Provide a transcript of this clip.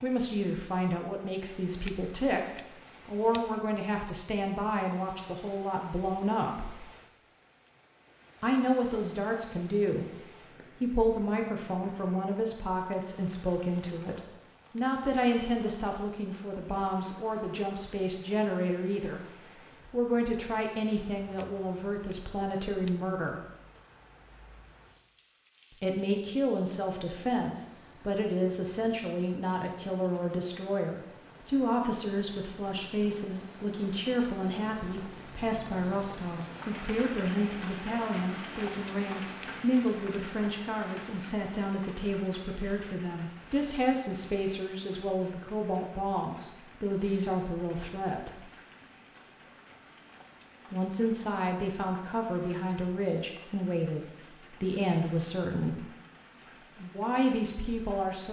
We must either find out what makes these people tick, or we're going to have to stand by and watch the whole lot blown up. I know what those darts can do. He pulled a microphone from one of his pockets and spoke into it. Not that I intend to stop looking for the bombs or the jump space generator either. We're going to try anything that will avert this planetary murder. It may kill in self-defense, but it is essentially not a killer or a destroyer. 2 officers with flushed faces, looking cheerful and happy, passed by Rostov, who pre-brands of Italian, breaking rank, mingled with the French guards and sat down at the tables prepared for them. Dis has some spacers as well as the cobalt bombs, though these aren't the real threat. Once inside, they found cover behind a ridge and waited. The end was certain. Why these people are so